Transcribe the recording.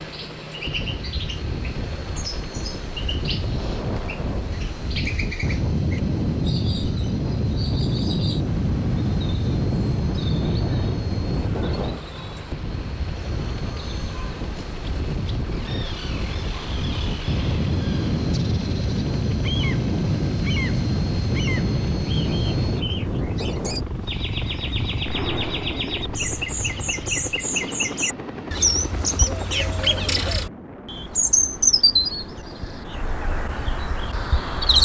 (no speech)